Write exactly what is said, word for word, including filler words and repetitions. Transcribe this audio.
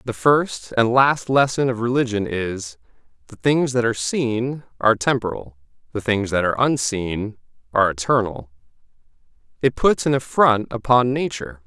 The first and last lesson of religion is, the things that are seen are temporal, the things that are unseen are eternal. It puts an affront upon nature.